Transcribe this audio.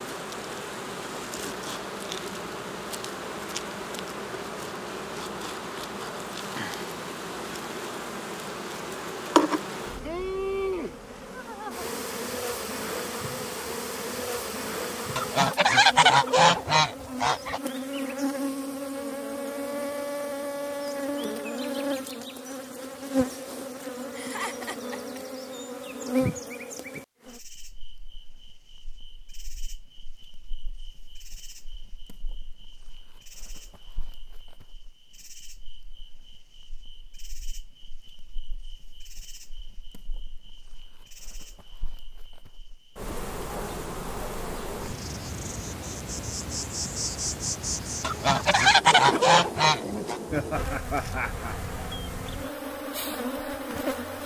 (no speech)